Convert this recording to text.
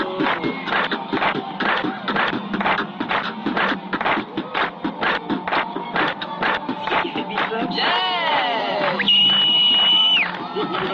(no speech)